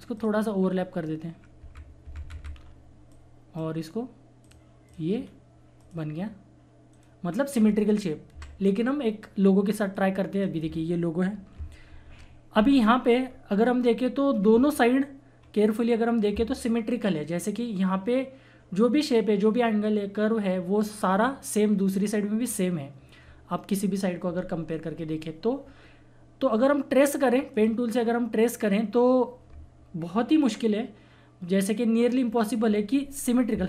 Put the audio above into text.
इसको थोड़ा सा ओवरलैप कर देते हैं और इसको, ये बन गया मतलब सिमेट्रिकल शेप। लेकिन हम एक लोगो के साथ ट्राई करते हैं। अभी देखिए ये लोगो है। अभी यहाँ पे अगर हम देखें तो दोनों साइड केयरफुली अगर हम देखें तो सिमेट्रिकल है। जैसे कि यहाँ पे जो भी शेप है, जो भी एंगल है, कर्व है, वो सारा सेम, दूसरी साइड में भी सेम है। आप किसी भी साइड को अगर कंपेयर करके देखें तो अगर हम ट्रेस करें पेन टूल से, अगर हम ट्रेस करें तो बहुत ही मुश्किल है, जैसे कि नियरली इम्पॉसिबल है कि सिमेट्रिकल